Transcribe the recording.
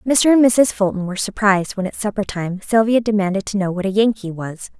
Mr. and Mrs. Fulton were surprised when at supper time Sylvia demanded to know what a Yankee was.